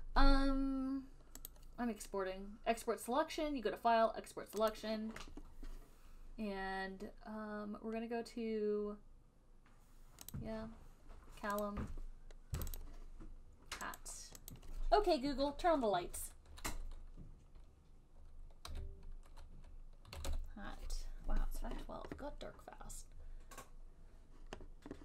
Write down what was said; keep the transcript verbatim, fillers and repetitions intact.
Um, I'm exporting. Export selection. You go to File, Export Selection. And um, we're going to go to, yeah, Callum, cat. Okay, Google, turn on the lights. Hot. Wow, it's five twelve. Got dark fast.